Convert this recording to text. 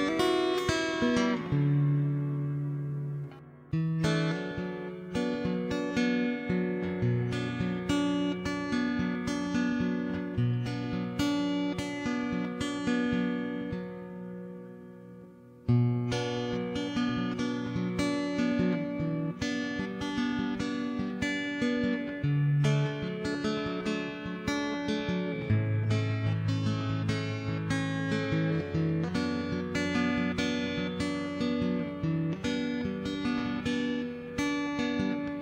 (no speech)